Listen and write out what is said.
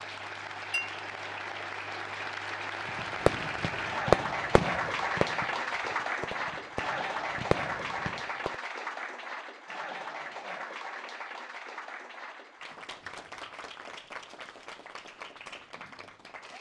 (no speech)